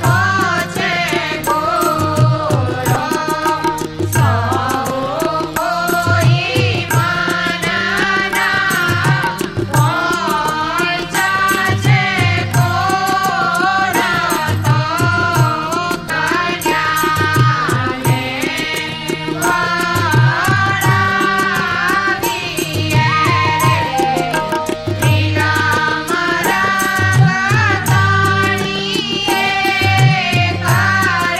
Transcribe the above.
(no speech)